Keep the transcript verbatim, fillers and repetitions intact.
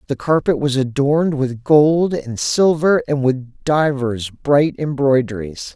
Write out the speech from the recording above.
The carpet was adorned with gold and silver and with divers bright embroideries.